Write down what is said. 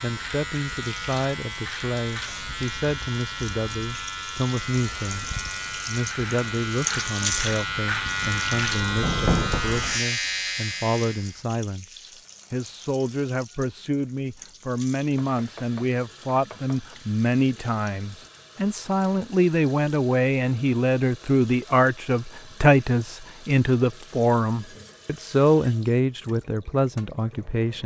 Then stepping to the side of the sleigh, he said to Mr. Dudley, "Come with me, sir." Mr. Dudley looked upon the pale face and trembling lips of his parishioner, and followed in silence. "His soldiers have pursued me for many months, and we have fought them many times." And silently they went away, and he led her through the Arch of Titus into the Forum. So engaged with their pleasant occupation,